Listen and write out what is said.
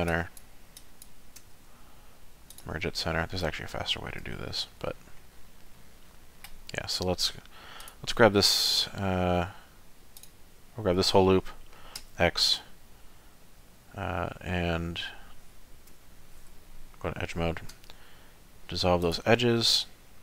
center. Merge at center. There's actually a faster way to do this, but yeah. So let's grab this. We'll grab this whole loop, X, and go to edge mode. Dissolve those edges.